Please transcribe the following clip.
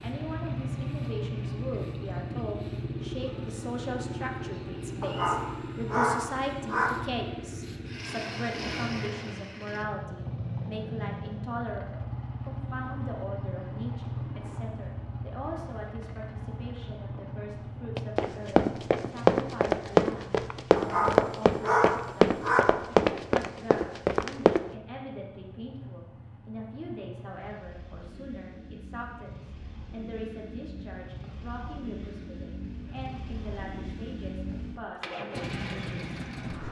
Any one of these innovations would, we are told, shape the social structure to its base, reduce society to chaos, subvert the foundations of morality, make life intolerable, confound the order of nature, etc. They also, at his participation of the first fruits of the earth, sacrificed the land, and evidently painful. In a few days, however, or sooner, it softens, and there is a discharge of rocky mucus within, and in the latter stages, pus and